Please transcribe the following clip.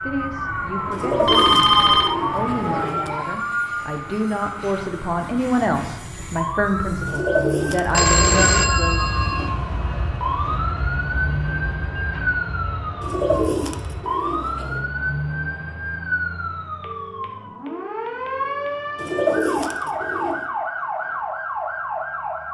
Phineas, you forget that only mine, however. I do not force it upon anyone else. My firm principle that I will never disclose.